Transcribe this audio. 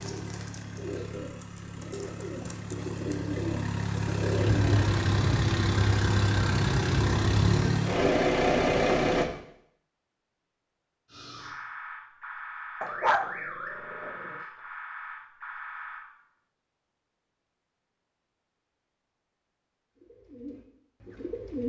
(no speech)